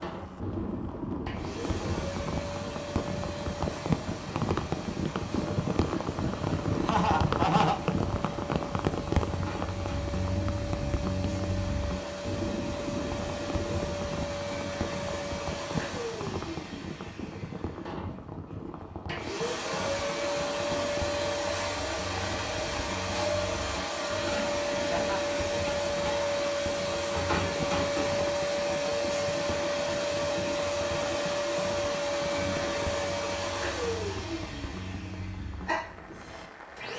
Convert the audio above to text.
(no speech)